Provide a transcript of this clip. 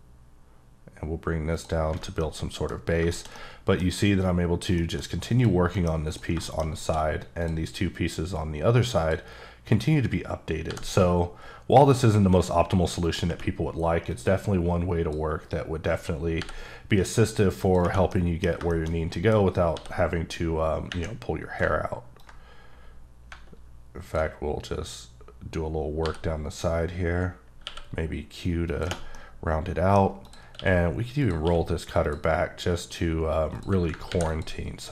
And we'll bring this down to build some sort of base. But you see that I'm able to just continue working on this piece on the side, and these two pieces on the other side continue to be updated. So while this isn't the most optimal solution that people would like, it's definitely one way to work that would definitely be assistive for helping you get where you need to go without having to pull your hair out. In fact, we'll just do a little work down the side here, maybe Q to round it out. And we could even roll this cutter back just to really quarantine some